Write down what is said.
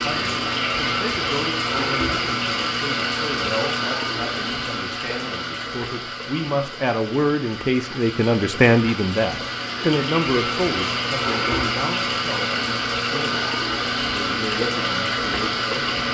For the sake of going we must add a word in case they can understand even that. Infinite number of souls have been going down to hell.